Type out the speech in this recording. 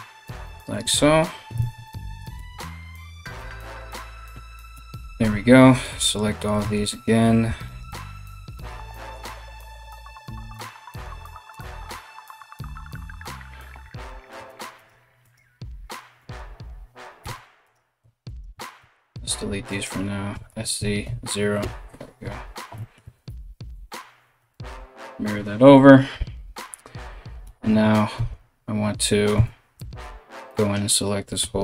like so. There we go. Select all of these again. Let's delete these for now. SC0. There we go. Mirror that over. And now I want to go in and select this whole